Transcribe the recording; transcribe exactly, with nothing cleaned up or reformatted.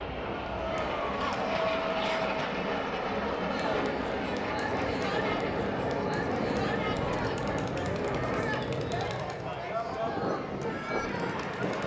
(no speech)